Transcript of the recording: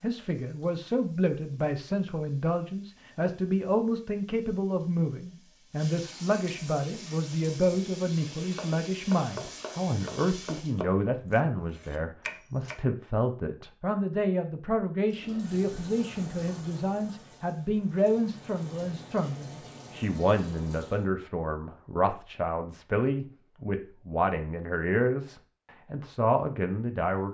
His figure was so bloated by sensual indulgence as to be almost incapable of moving, and this sluggish body was the abode of an equally sluggish mind. How on earth did he know that Van was there? Must have felt it. From the day of the prorogation the opposition to his designs had been growing stronger and stronger. She won in the thunderstorm, Rothschild's filly, with wadding in her ears, and saw again the direwolf